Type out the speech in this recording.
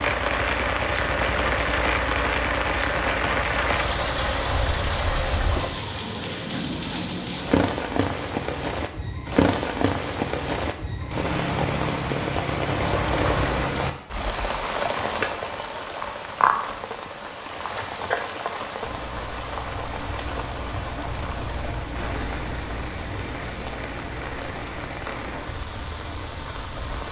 (no speech)